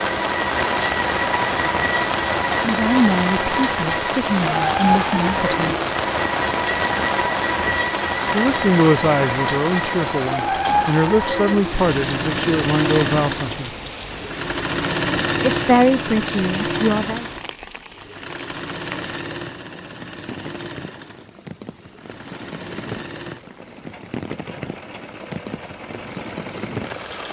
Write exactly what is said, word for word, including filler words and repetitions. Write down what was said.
Grandma repeated, sitting there and looking up at her. You're lifting those eyes with her own cheerful one, and her lips suddenly parted as if she were going to avow something. It's very pretty. You're very...